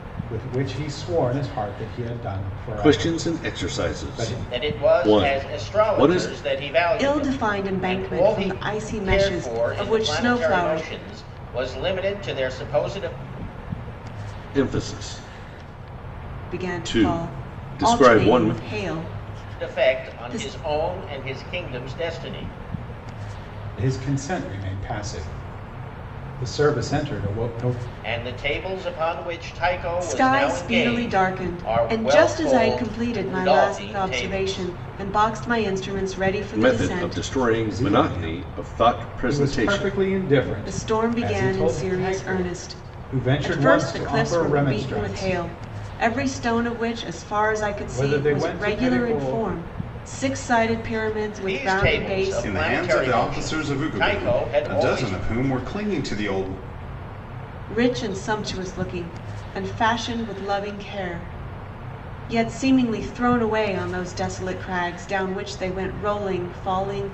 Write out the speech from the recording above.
with which he swore in his heart that he had done forever. Questions and exercises. That it was 1. As astrologers that he valued ill-defined embankment from the icy meshes of which snowflowers was limited to their supposed emphasis. Began to 2. Fall. Describe one hail effect on his own and his kingdom's destiny. His consent remained passive. The service entered and the tables upon which Tycho was now engaged speedily darkened, and just as I had completed my last observation and boxed my instruments ready for the descent, method of destroying monotony of thought presentation. He was perfectly indifferent. The storm began in serious earnest. Who ventured at first, the cliffs were beaten with hail, every stone of which, as far as I could see, was regular in form. 6-sided pyramids with rounded base. In the hands of the officers of Ugaboon, a dozen of whom were clinging to the old. Rich and sumptuous looking, and fashioned with loving care, yet seemingly thrown away on those desolate crags down which they went rolling, falling,